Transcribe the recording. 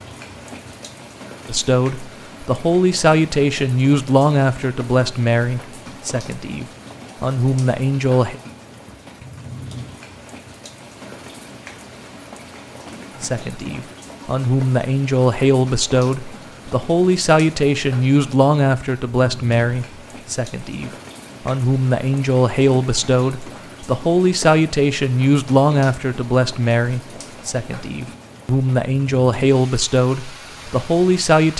Bestowed, the holy salutation used long after to bless Mary, second Eve, on whom the angel Hail bestowed, the holy salutation used long after to bless Mary, second Eve, on whom the angel Hail bestowed, the holy salutation used long after to bless Mary, second Eve, whom the angel Hail bestowed, the holy salutation